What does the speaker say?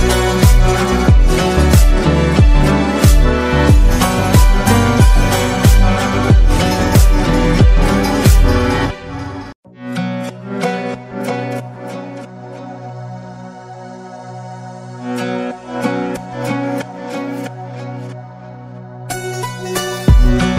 (no speech)